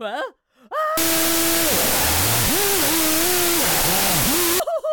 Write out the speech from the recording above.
(no speech)